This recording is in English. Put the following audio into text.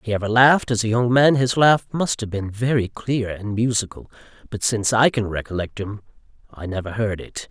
He ever laughed as a young man, his laugh must have been very clear and musical, but since I can recollect him, I never heard it.